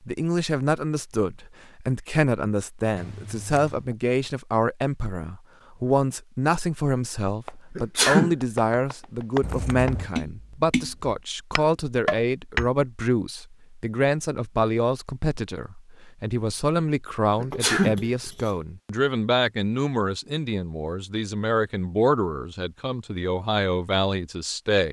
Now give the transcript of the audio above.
The English have not understood, and cannot understand, the self-abnegation of our emperor, who wants nothing for himself, but only desires the good of mankind. But the Scotch called to their aid Robert Bruce, the grandson of Baliol's competitor, and he was solemnly crowned at the Abbey of Scone. Driven back in numerous Indian wars, these American borderers had come to the Ohio Valley to stay.